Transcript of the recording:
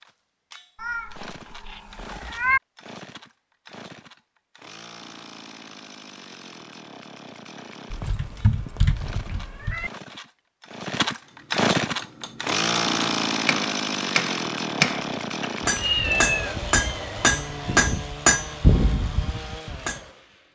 (no speech)